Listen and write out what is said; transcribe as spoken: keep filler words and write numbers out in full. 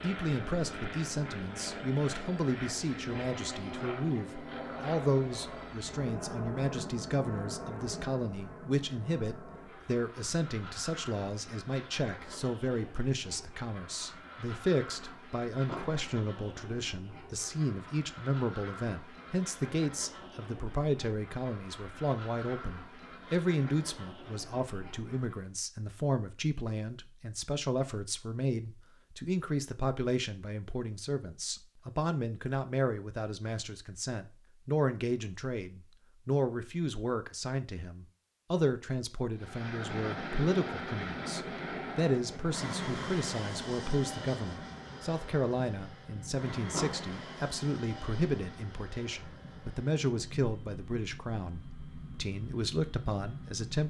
Deeply impressed with these sentiments, we most humbly beseech your majesty to remove all those restraints on your majesty's governors of this colony which inhibit their assenting to such laws as might check so very pernicious a commerce. They fixed, by unquestionable tradition, the scene of each memorable event. Hence the gates of the proprietary colonies were flung wide open. Every inducement was offered to immigrants in the form of cheap land, and special efforts were made to increase the population by importing servants. A bondman could not marry without his master's consent, nor engage in trade, nor refuse work assigned to him. Other transported offenders were political criminals, that is, persons who criticize or oppose the government. South Carolina, in seventeen sixty, absolutely prohibited importation, but the measure was killed by the British Crown. It was looked upon as a temporary